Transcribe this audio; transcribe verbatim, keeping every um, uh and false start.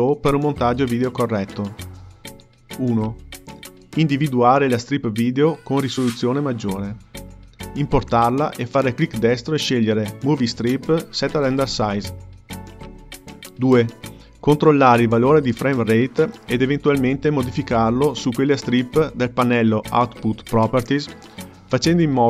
per un montaggio video corretto. uno. Individuare la strip video con risoluzione maggiore. Importarla e fare clic destro e scegliere Movie Strip Set Render Size. due. Controllare il valore di frame rate ed eventualmente modificarlo su quella strip del pannello Output Properties, facendo in modo